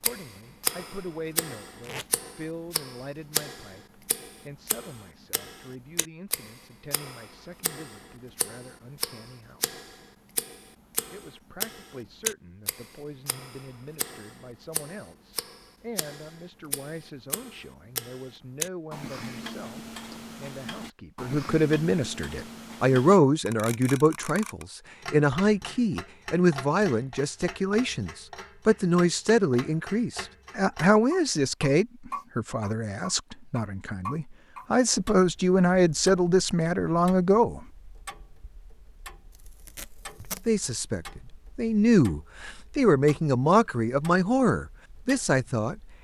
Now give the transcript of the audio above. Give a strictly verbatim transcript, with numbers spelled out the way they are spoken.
Accordingly, I put away the notebook, filled and lighted my pipe, and settled myself to review the incidents attending my second visit to this rather uncanny house. It was practically certain that the poison had been administered by someone else, and on Mister Weiss's own showing, there was no one but himself and a housekeeper who could have administered it. I arose and argued about trifles, in a high key and with violent gesticulations, but the noise steadily increased. Uh, how is this, Kate? Her father asked, not unkindly. I supposed you and I had settled this matter long ago. They suspected. They knew. They were making a mockery of my horror. This, I thought,